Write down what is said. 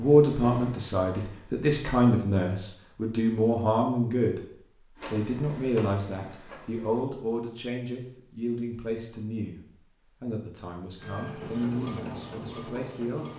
The War Department decided that this kind of nurse would do more harm than good. They did not realize that the old order changeth, yielding place to new, and that the time was come when the new nurse must replace the old.